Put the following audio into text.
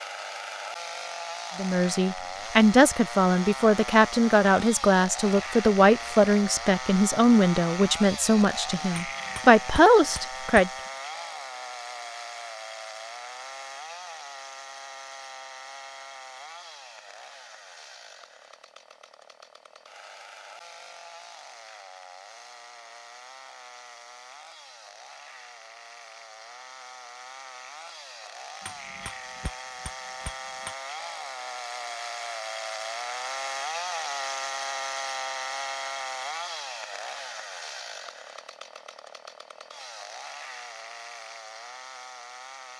the Mersey, and dusk had fallen before the captain got out his glass to look for the white fluttering speck in his own window, which meant so much to him. "By post!" cried